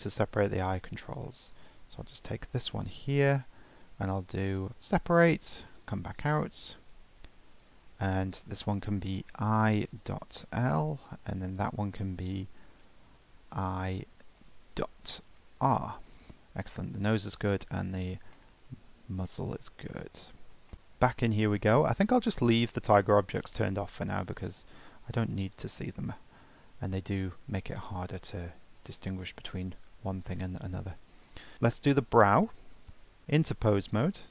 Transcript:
to separate the eye controls. So I'll just take this one here and I'll do separate, come back out, and this one can be I.L, and then that one can be I.R. Excellent, the nose is good and the muzzle is good. Back in here we go. I think I'll just leave the tiger objects turned off for now because I don't need to see them, and they do make it harder to distinguish between one thing and another. Let's do the brow into pose mode.